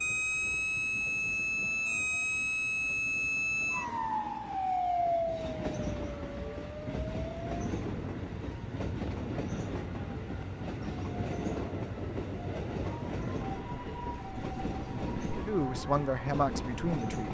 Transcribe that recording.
The canoe swung their hammocks between the trees.